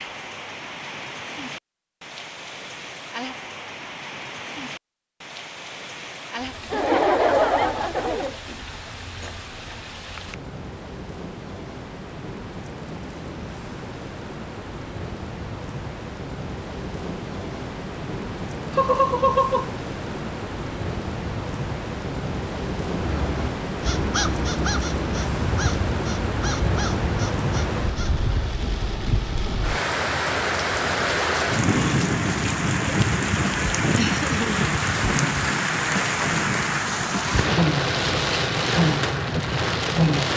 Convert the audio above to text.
Alham-